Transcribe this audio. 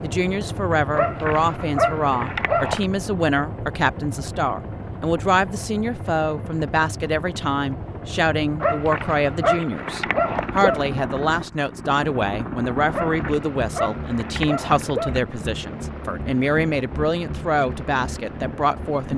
The juniors forever, hurrah fans hurrah. Our team is a winner, our captain's a star. And we'll drive the senior foe from the basket every time, shouting the war cry of the juniors. Hardly had the last notes died away when the referee blew the whistle and the teams hustled to their positions. And Miriam made a brilliant throw to basket that brought forth an